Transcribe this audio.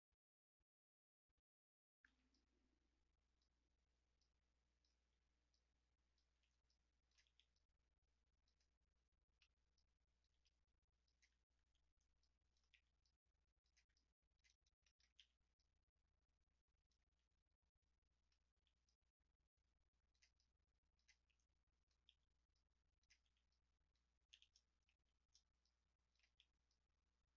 (no speech)